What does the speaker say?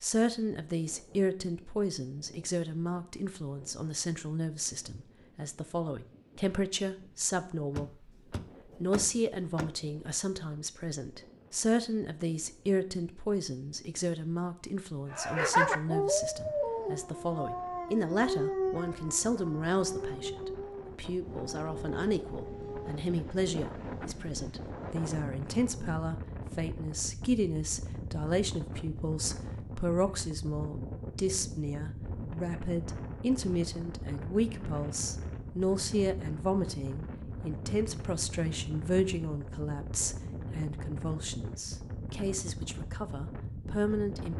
Certain of these irritant poisons exert a marked influence on the central nervous system, as the following. Temperature subnormal. Nausea and vomiting are sometimes present. Certain of these irritant poisons exert a marked influence on the central nervous system, as the following. In the latter, one can seldom rouse the patient. The pupils are often unequal, and hemiplegia is present. These are intense pallor, faintness, giddiness, dilation of pupils, paroxysmal dyspnea, rapid, intermittent and weak pulse, nausea and vomiting, intense prostration verging on collapse, and convulsions. Cases which recover, permanent impairment